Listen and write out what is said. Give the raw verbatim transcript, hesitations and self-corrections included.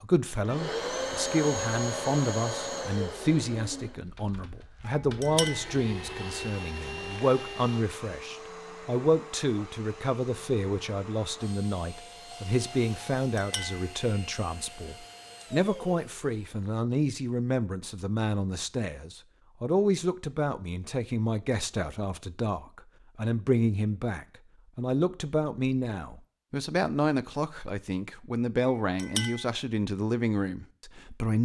A good fellow, a skilled hand, fond of us, and enthusiastic and honourable. I had the wildest dreams concerning him, and woke unrefreshed. I woke too to recover the fear which I had lost in the night of his being found out as a returned transport. Never quite free from an uneasy remembrance of the man on the stairs, I'd always looked about me in taking my guest out after dark, and in bringing him back, and I looked about me now. It was about nine o'clock, I think, when the bell rang and he was ushered into the living room. But I